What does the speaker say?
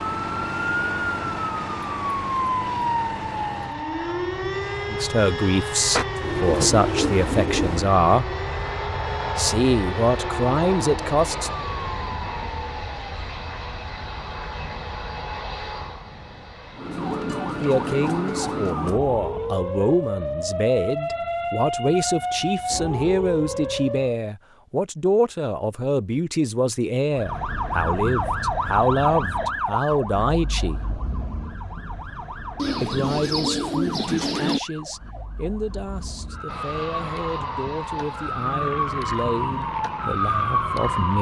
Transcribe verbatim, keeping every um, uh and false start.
Her griefs, for such the affections are. See what crimes it costs. Dear kings, or more, a Roman's bed. What race of chiefs and heroes did she bear? What daughter of her beauties was the heir? How lived, how loved, how died she? The bridal's fruit is ashes, in the dust the fair-haired daughter of the isles is laid, the love of me.